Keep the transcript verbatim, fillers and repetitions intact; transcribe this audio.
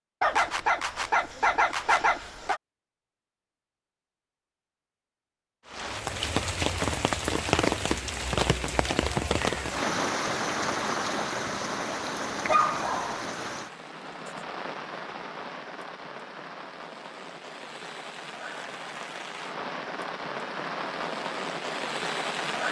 (no speech)